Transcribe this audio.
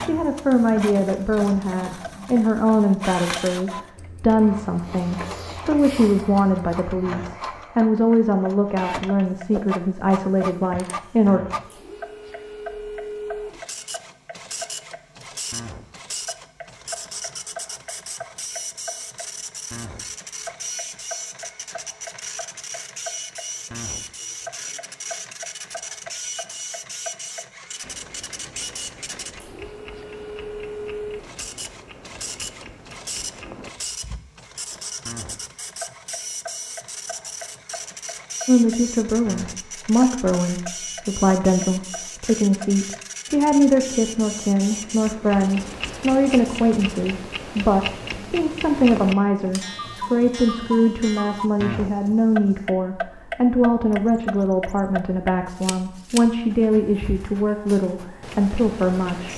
She had a firm idea that Berwin had, in her own emphatic phrase, done something for which he was wanted by the police, and was always on the lookout to learn the secret of his isolated life in order... Mr. Berwin. Mark Berwin, replied Denzil, taking a seat. He had neither kith nor kin, nor friends, nor even acquaintances, but, being something of a miser, scraped and screwed to amass money she had no need for, and dwelt in a wretched little apartment in a back slum, whence she daily issued to work little and pilfer much.